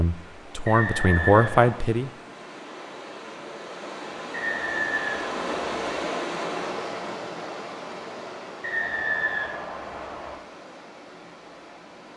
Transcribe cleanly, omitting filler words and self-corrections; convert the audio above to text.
torn between horrified pity